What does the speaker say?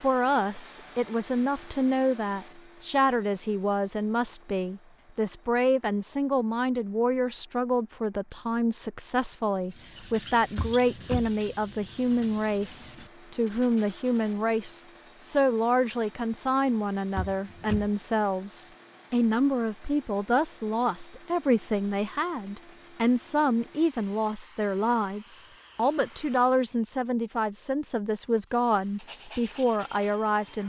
For us it was enough to know that, shattered as he was and must be, this brave and single-minded warrior struggled for the time successfully with that great enemy of the human race, to whom the human race so largely consign one another and themselves. A number of people thus lost everything they had, and some even lost their lives. All but $2.75 of this was gone before I arrived in